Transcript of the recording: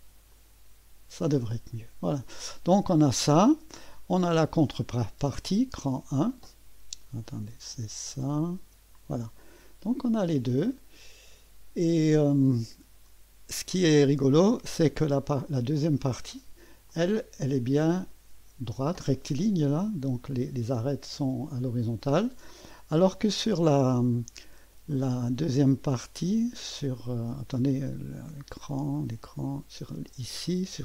Ça devrait être mieux. Voilà. Donc on a ça. On a la contrepartie, cran 1. Attendez, c'est ça. Voilà. Donc on a les deux. Et ce qui est rigolo, c'est que la deuxième partie, elle est bien droite, rectiligne là. Donc les arêtes sont à l'horizontale. Alors que sur la deuxième partie, sur, attendez, l'écran, ici, sur